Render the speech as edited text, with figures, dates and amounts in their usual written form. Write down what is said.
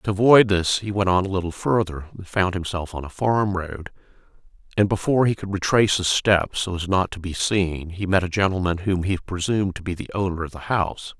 To avoid this, he went on a little further and found himself on a farm road. And before he could retrace his steps so as not to be seen, he met a gentleman whom he presumed to be the owner of the house.